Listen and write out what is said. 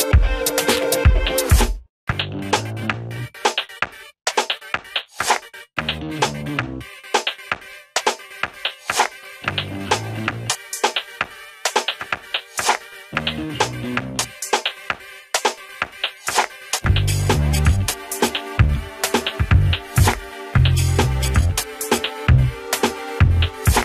(no speech)